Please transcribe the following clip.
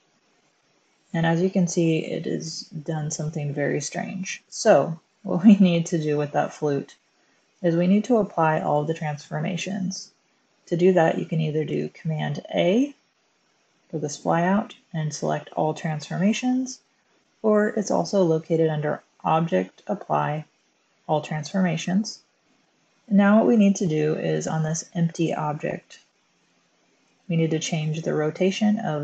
And as you can see, it has done something very strange. So what we need to do with that flute is we need to apply all of the transformations. To do that, you can either do Command A for this flyout and select all transformations, or it's also located under Object, Apply, All Transformations. Now what we need to do is on this empty object, we need to change the rotation of